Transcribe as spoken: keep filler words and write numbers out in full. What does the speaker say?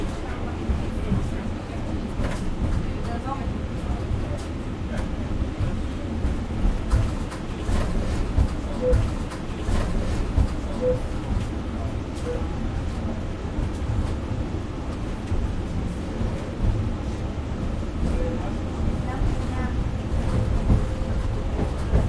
(no speech)